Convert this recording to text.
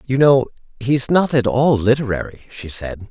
"You know, he's not at all literary," she said.